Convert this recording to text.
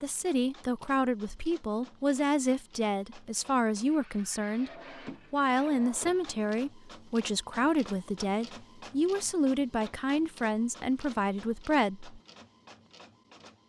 The city, though crowded with people, was as if dead, as far as you were concerned, while in the cemetery, which is crowded with the dead, you were saluted by kind friends and provided with bread.